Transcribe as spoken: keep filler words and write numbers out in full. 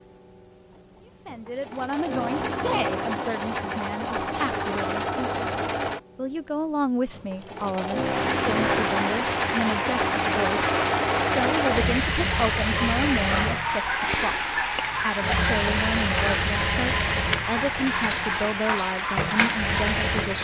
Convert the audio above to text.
Are you offended at what I'm a-going to say?" observed Missus Mann, with captivating sweetness. "Will you go along with me, Oliver?" said Mister Bender, in a majestic voice. "Say we're to going to pick oakum to-morrow morning at six o'clock," added the surly one in the white waistcoat, as if content to build their lives on any incidental position.